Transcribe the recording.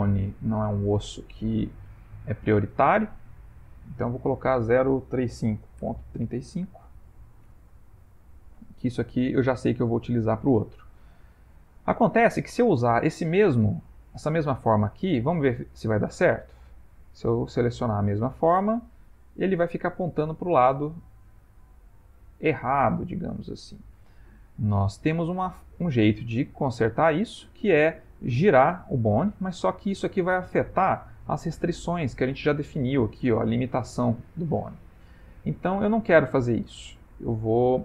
não é um osso que é prioritário, então eu vou colocar 0,35.35, que isso aqui eu já sei que eu vou utilizar para o outro. Acontece que se eu usar essa mesma forma aqui, vamos ver se vai dar certo. Se eu selecionar a mesma forma, ele vai ficar apontando para o lado errado, digamos assim. Nós temos um jeito de consertar isso, que é girar o bone, mas só que isso aqui vai afetar as restrições que a gente já definiu aqui, ó, a limitação do bone. Então eu não quero fazer isso. Eu vou